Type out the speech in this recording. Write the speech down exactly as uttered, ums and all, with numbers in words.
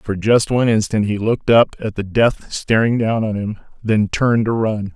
For just one instant he looked up at the death staring down on him, then turned to run.